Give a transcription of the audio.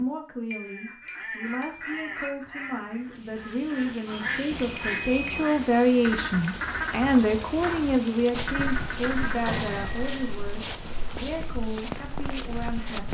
more clearly, we must here call to mind that we live in a state of perpetual variation, and according as we achieve good, bad, or divorce, we are called happy or unhappy.